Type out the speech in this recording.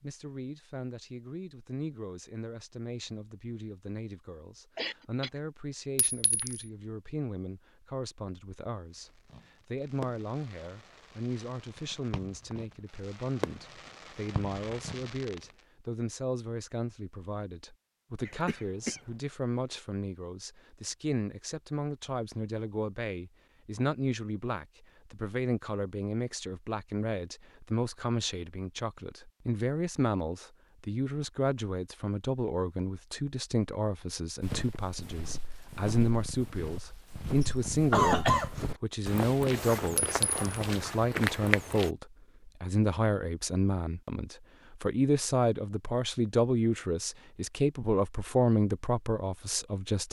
Mr. Reed found that he agreed with the Negroes in their estimation of the beauty of the native girls, and that their appreciation of the beauty of European women corresponded with ours. They admire long hair and use artificial means to make it appear abundant. They admire also a beard, though themselves very scantily provided. With the Kaffirs, who differ much from Negroes, the skin, except among the tribes near Delagoa Bay, is not usually black, the prevailing colour being a mixture of black and red, the most common shade being chocolate. In various mammals, the uterus graduates from a double organ with 2 distinct orifices and 2 passages, as in the marsupials, into a single organ, which is in no way double except from having a slight internal fold, as in the higher apes and man. For either side of the partially double uterus is capable of performing the proper office of gestation.